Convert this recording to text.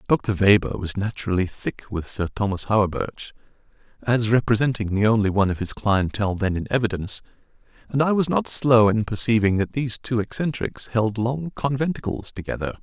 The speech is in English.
Dr. Weber was naturally thick with Sir Thomas Hawerburch, as representing the only one of his clientele then in evidence, and I was not slow in perceiving that these two eccentrics held long conventicles together.